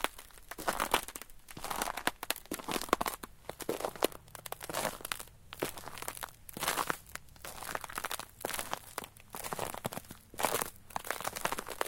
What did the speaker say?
(no speech)